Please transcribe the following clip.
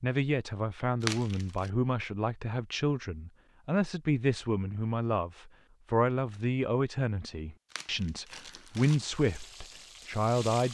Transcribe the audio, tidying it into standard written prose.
Never yet have I found the woman by whom I should like to have children, unless it be this woman whom I love, for I love thee, O Eternity. Wind swift, child-eyed